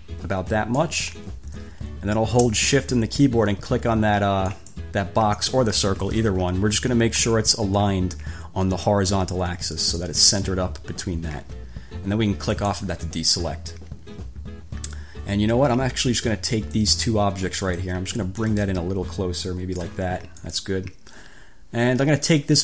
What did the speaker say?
about that much. And then I'll hold Shift in the keyboard and click on that, that box or the circle, either one. We're just going to make sure it's aligned on the horizontal axis so that it's centered up between that. And then we can click off of that to deselect. And you know what? I'm actually just going to take these two objects right here. I'm just going to bring that in a little closer, maybe like that. That's good. And I'm going to take this